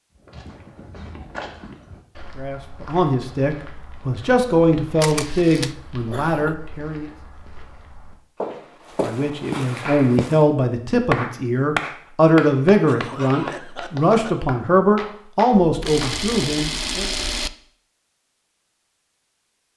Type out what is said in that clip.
Grasp on his stick, was just going to fell the pig when the latter, carrying it, by which it was only held by the tip of its ear, uttered a vigorous grunt, rushed upon Herbert, almost overthrew him,